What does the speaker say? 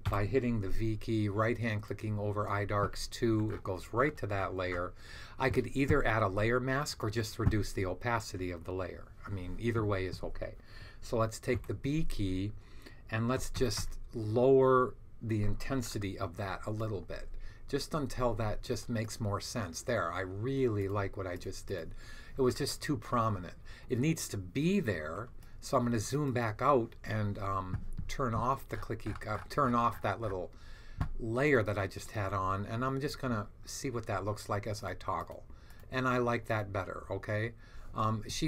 by hitting the V key, right-hand clicking over iDarks 2, it goes right to that layer. I could either add a layer mask or just reduce the opacity of the layer. I mean, either way is okay. So let's take the B key and let's just lower the intensity of that a little bit, just until that just makes more sense. There, I really like what I just did. It was just too prominent. It needs to be there, so I'm going to zoom back out and turn off the turn off that little layer that I just had on, and I'm just going to see what that looks like as I toggle. And I like that better, okay? She